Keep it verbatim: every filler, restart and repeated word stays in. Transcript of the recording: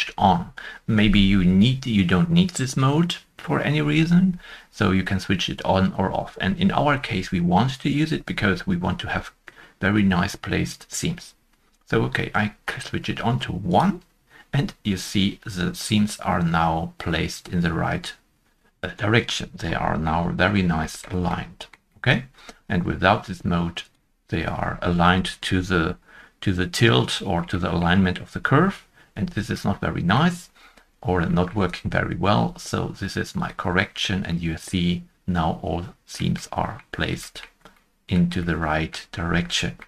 on. Maybe you need you don't need this mode for any reason, so you can switch it on or off. And in our case, we want to use it because we want to have very nice placed seams. So okay, I switch it on to one, and you see the seams are now placed in the right uh, direction. They are now very nice aligned. Okay, and without this mode, they are aligned to the to the tilt or to the alignment of the curve, and this is not very nice or not working very well. So this is my correction, and you see now all seams are placed into the right direction.